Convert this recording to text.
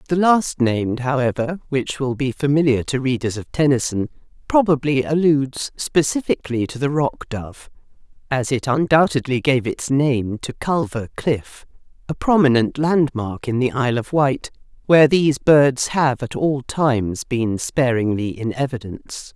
The last named, however, which will be familiar to readers of Tennyson, probably alludes specifically to the rock dove, as it undoubtedly gave its name to Culver Cliff, a prominent landmark in the Isle of Wight, where these birds have at all times been sparingly in evidence.